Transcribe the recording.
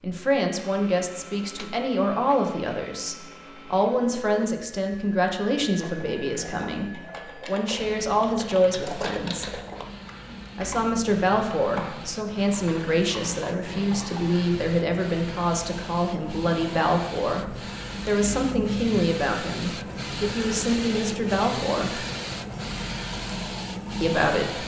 In France, one guest speaks to any or all of the others. All one's friends extend congratulations if a baby is coming. One shares all his joys with friends. I saw Mr. Balfour, so handsome and gracious that I refused to believe there had ever been cause to call him Bloody Balfour. There was something kingly about him, yet he was simply Mr. Balfour. About it.